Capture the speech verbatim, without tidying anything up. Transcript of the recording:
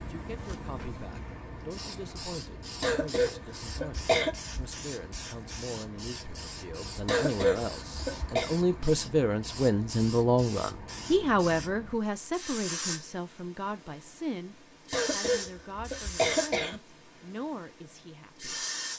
To get your copy back, don't be disappointed or get disheartened. Perseverance counts more in the newspaper field than anywhere else, and only perseverance wins in the long run. He, however, who has separated himself from God by sin, has neither God for his friend, nor is he happy.